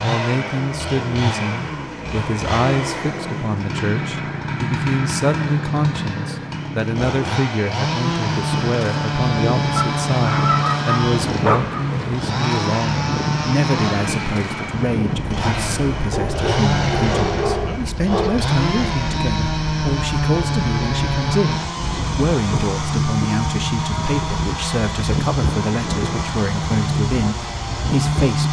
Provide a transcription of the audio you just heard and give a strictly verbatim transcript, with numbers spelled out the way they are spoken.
While Nathan stood musing, with his eyes fixed upon the church, he became suddenly conscious that another figure had entered the square upon the opposite side, and was walking hastily along. Never did I suppose that rage could have so possessed a human countenance. We spend most of our evening together, or she calls to me when she comes in, were endorsed upon the outer sheet of paper which served as a cover for the letters which were enclosed within. His face